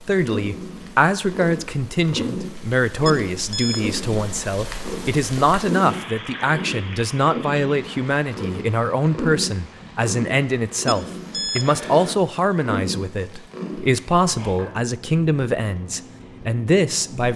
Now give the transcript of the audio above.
Thirdly, as regards contingent, meritorious duties to oneself, it is not enough that the action does not violate humanity in our own person as an end in itself. It must also harmonize with it, is possible as a kingdom of ends, and this by